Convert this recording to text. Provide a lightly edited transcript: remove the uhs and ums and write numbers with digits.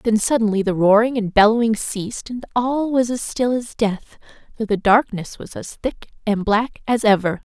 Then suddenly the roaring and bellowing ceased, and all was as still as death, though the darkness was as thick and black as ever.